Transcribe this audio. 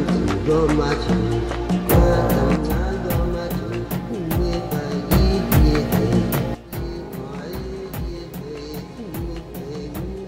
(no speech)